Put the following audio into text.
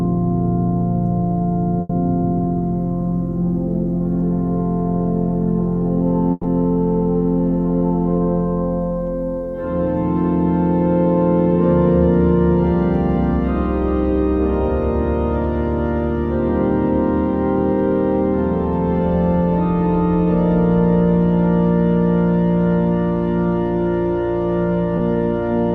(no speech)